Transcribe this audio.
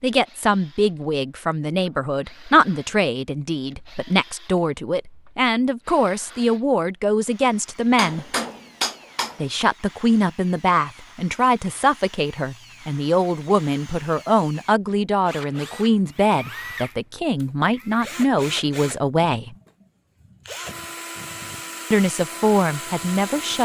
They get some bigwig from the neighborhood, not in the trade, indeed, but next door to it. And, of course, the award goes against the men. They shut the queen up in the bath and tried to suffocate her, and the old woman put her own ugly daughter in the queen's bed that the king might not know she was away. Tenderness of form had never shown